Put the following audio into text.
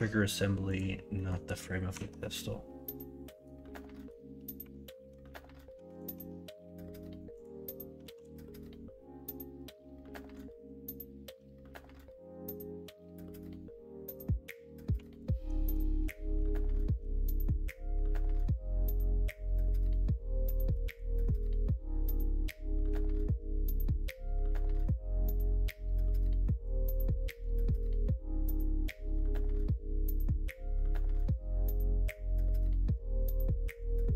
Trigger assembly, not the frame of the pistol.